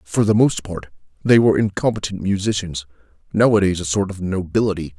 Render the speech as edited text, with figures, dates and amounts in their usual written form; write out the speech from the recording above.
For the most part, they were incompetent musicians, nowadays a sort of nobility